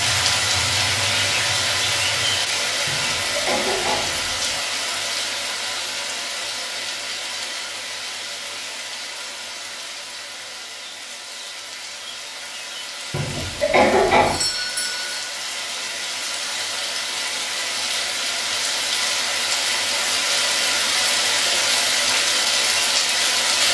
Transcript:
(no speech)